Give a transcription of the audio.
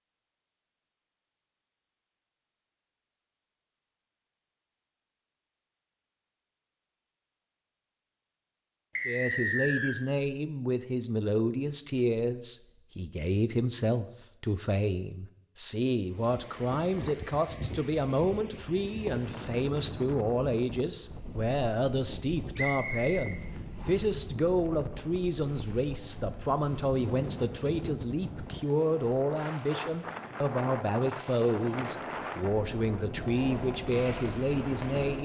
There's his lady's name with his melodious tears, he gave himself to fame. See what crimes it costs to be a moment free and famous through all ages, where the steeped Arpaean, fittest goal of treason's race, the promontory whence the traitor's leap cured all ambition of barbaric foes, watering the tree which bears his lady's name.